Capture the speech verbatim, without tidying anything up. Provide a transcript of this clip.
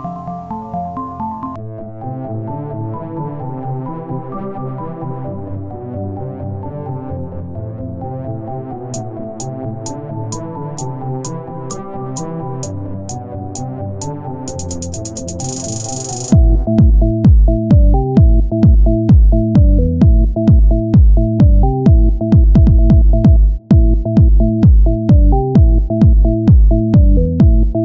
(no speech)